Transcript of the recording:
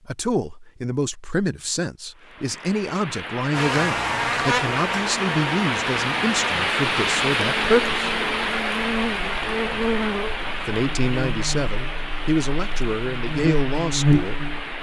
A tool, in the most primitive sense, is any object lying around that can obviously be used as an instrument for this or that purpose. In 1897, he was a lecturer in the Yale Law School